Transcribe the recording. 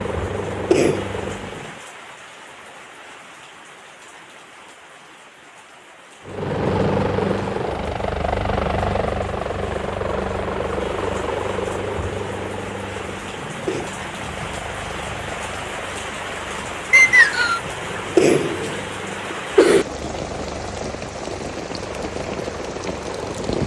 (no speech)